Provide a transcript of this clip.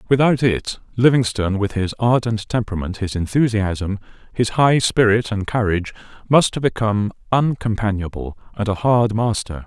Without it, Livingstone, with his ardent temperament, his enthusiasm, his high spirit and courage, must have become uncompanionable and a hard master.